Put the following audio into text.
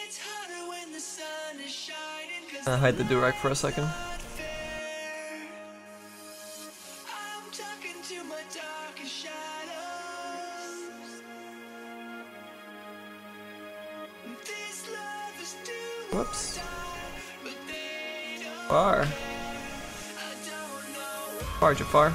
Hide the Durag for a second. Whoops. Far. Far, Jafar.